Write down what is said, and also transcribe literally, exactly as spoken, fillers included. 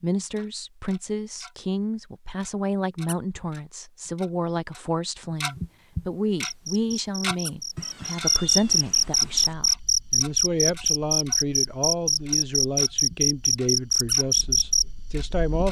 Ministers, princes, kings will pass away like mountain torrents, civil war like a forest flame. But we, we shall remain. I have a presentiment that we shall. In this way Absalom treated all the Israelites who came to David for justice. This time also